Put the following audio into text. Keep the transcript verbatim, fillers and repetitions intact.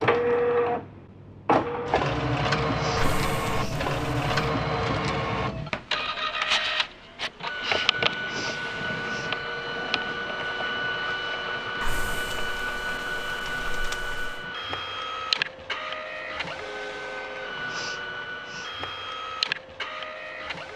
(no speech)